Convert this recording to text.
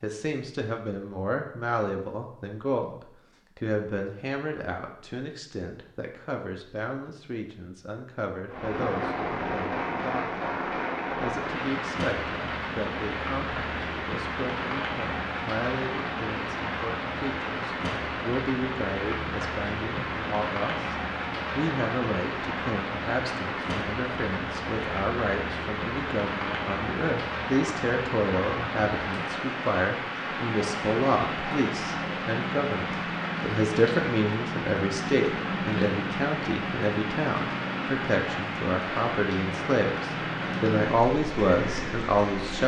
It seems to have been more malleable than gold, to have been hammered out to an extent that covers boundless regions uncovered by those who have been. Was it to be expected that the compact was broken apart, violated in its important features, will be regarded as binding on all else? We have a right to claim abstinence from interference with our rights from any government on the earth. These territorial inhabitants require municipal law, police, and government. It has different meanings in every state, in every county, in every town. Protection for our property and slaves. Then I always was, and always shall